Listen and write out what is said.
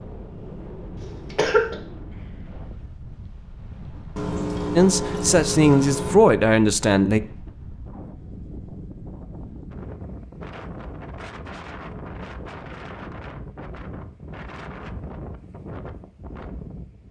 Such things as Freud, I understand, like...